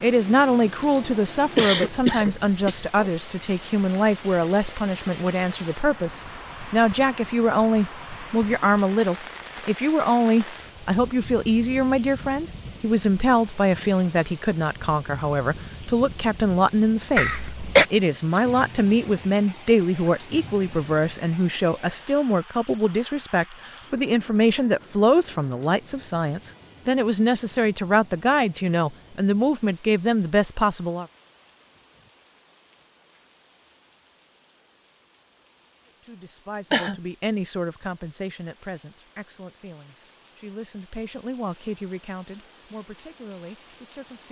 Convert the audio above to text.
It is not only cruel to the sufferer, but sometimes unjust to others, to take human life where a less punishment would answer the purpose. Now, Jack, if you were only... Move your arm a little. If you were only... I hope you feel easier, my dear friend?" He was impelled by a feeling that he could not conquer, however, to look Captain Lawton in the face. "It is my lot to meet with men daily who are equally perverse, and who show a still more culpable disrespect for the information that flows from the lights of science." Then it was necessary to rout the guides, you know, and the movement gave them the best possible opportunity too despisable to be any sort of compensation at present. Excellent feelings. She listened patiently while Katy recounted, more particularly, the circumstances